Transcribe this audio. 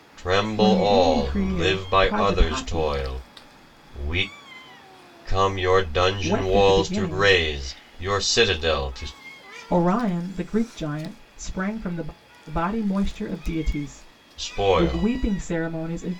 Tremble all who live by others' toil. Weak come your dungeon walls to raise, your citadel to... Orion, the Greek giant, sprang from the body moisture of deities. Spoil. With weeping ceremonies and